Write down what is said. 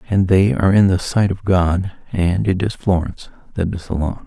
and they are in the sight of God, and it is Florence that is alone.